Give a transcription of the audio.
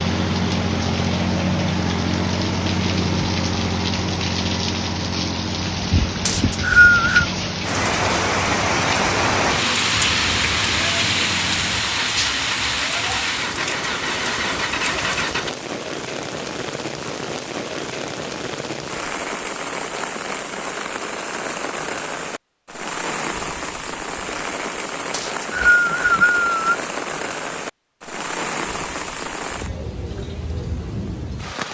(no speech)